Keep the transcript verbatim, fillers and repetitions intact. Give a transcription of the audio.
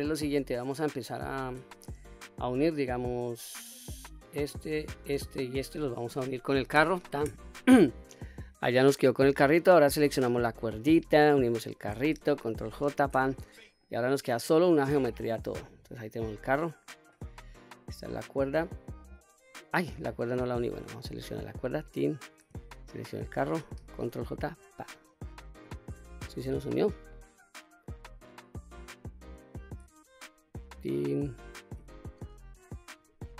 Es lo siguiente, vamos a empezar a, a unir, digamos, este, este y este los vamos a unir con el carro. ¡Tan! Allá nos quedó con el carrito, ahora seleccionamos la cuerdita, unimos el carrito, control J, pan, y ahora nos queda solo una geometría todo. Entonces ahí tenemos el carro, esta es la cuerda. Ay, la cuerda no la uní, bueno, vamos a seleccionar la cuerda, tin, selecciona el carro, control J, pa. ¿Sí se nos unió? Tin.